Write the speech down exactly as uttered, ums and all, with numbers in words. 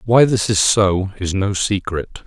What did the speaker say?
Why this is so is no secret.